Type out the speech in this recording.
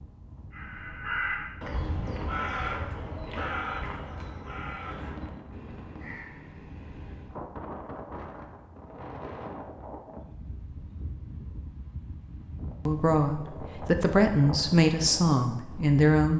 abroad that the Bretons made a song in their own